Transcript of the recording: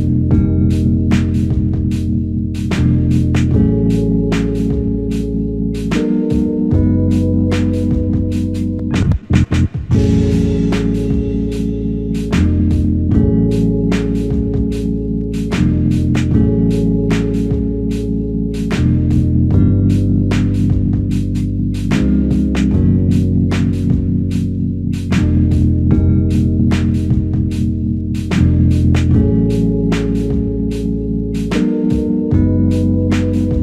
(no speech)